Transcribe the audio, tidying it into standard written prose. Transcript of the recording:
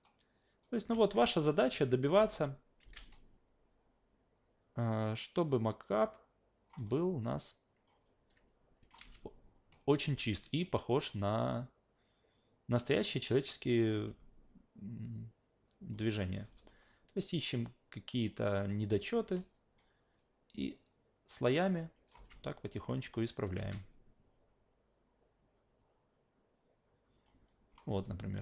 То есть, ну вот, ваша задача добиваться, чтобы макап был у нас очень чист и похож на настоящие человеческие движения. То есть ищем какие-то недочеты и слоями так потихонечку исправляем. Вот, например.